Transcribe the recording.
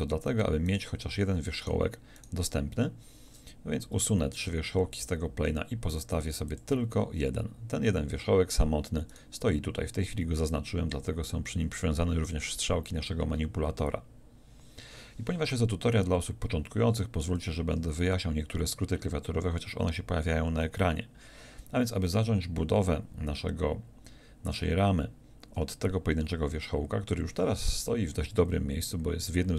dlatego, aby mieć chociaż jeden wierzchołek dostępny, więc usunę 3 wierzchołki z tego plane'a i pozostawię sobie tylko jeden. Ten jeden wierzchołek samotny stoi tutaj. W tej chwili go zaznaczyłem, dlatego są przy nim przywiązane również strzałki naszego manipulatora. I ponieważ jest to tutorial dla osób początkujących, pozwólcie, że będę wyjaśniał niektóre skróty klawiaturowe, chociaż one się pojawiają na ekranie. A więc, aby zacząć budowę naszej ramy od tego pojedynczego wierzchołka, który już teraz stoi w dość dobrym miejscu, bo jest w jednym